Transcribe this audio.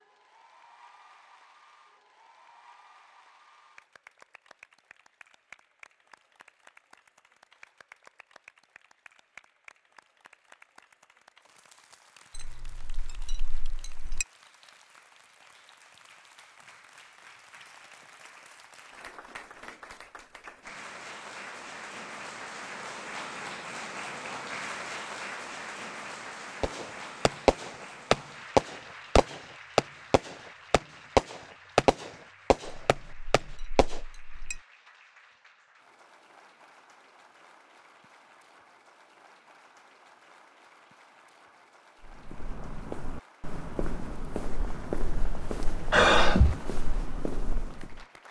(no speech)